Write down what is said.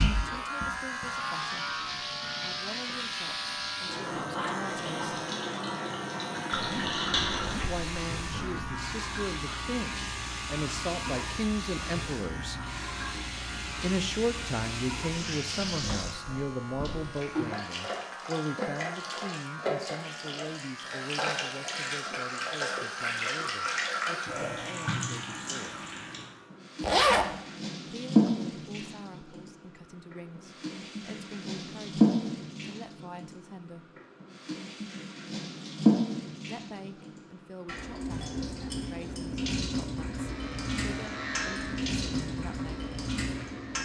2 tablespoonfuls of butter, add 1 onion chopped and 2 cups of tomatoes. Why, man, she is the sister of the king and is sought by kings and emperors. In a short time, we came to a summer house near the marble boat landing, where we found the queen and some of the ladies awaiting the rest of their party horses down the river, which had been planned the day before. Peel and core sour apples and cut into rings, then sprinkle with curry powder and let fry until tender. Let bake and fill with chopped apples, raisins, chopped nuts, sugar, and nutmeg.